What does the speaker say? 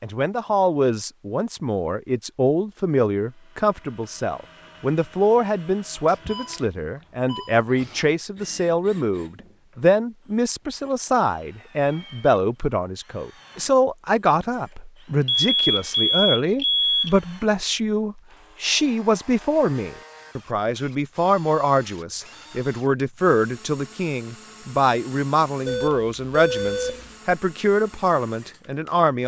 And when the hall was once more its old, familiar, comfortable self, when the floor had been swept of its litter, and every trace of the sail removed, then Miss Priscilla sighed, and Bellew put on his coat. So I got up, ridiculously early, but bless you, she was before me. Her prize would be far more arduous if it were deferred till the king, by remodelling boroughs and regiments, had procured a parliament and an army